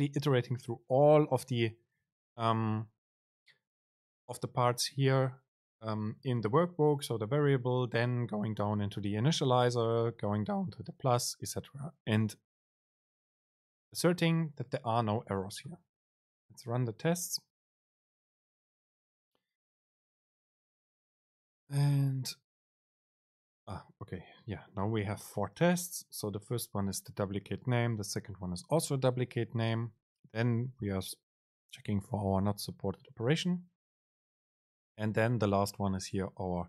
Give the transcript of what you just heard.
iterating through all of the parts here in the workbook, so the variable, then going down into the initializer, going down to the plus, etc., and asserting that there are no errors here. Let's run the tests. And okay, yeah, now we have 4 tests. So the first one is the duplicate name, the second one is also a duplicate name. Then we are checking for our not supported operation. And then the last one is here our